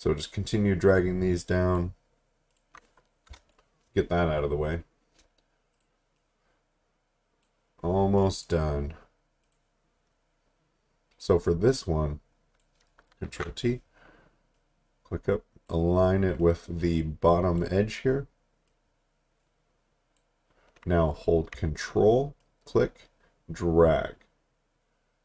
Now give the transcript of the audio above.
So just continue dragging these down. Get that out of the way. Almost done. So for this one, Control T, click up, align it with the bottom edge here. Now hold Control, click, drag.